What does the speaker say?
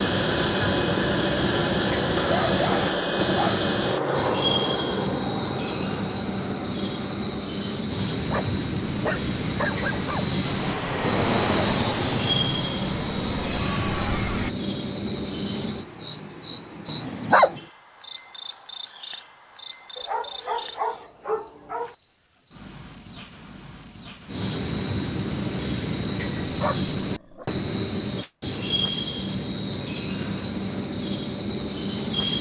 (no speech)